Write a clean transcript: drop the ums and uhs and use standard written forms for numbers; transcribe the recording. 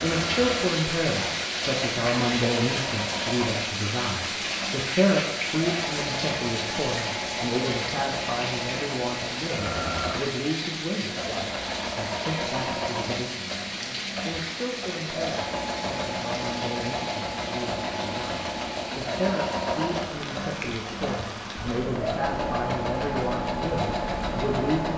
In a still floating paradise, such as our mundane instincts lead us to design, the seraph, freed from the necessity of toil, and able to satisfy his every want of living, would lead to brilliant life, like prismatic exhibitions. In a still floating paradise, such as our mundane instincts lead us to design, the seraph, freed from the necessity of toil, and able to satisfy his every want of living, would lead to